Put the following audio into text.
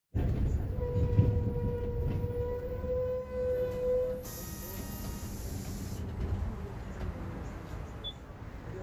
(no speech)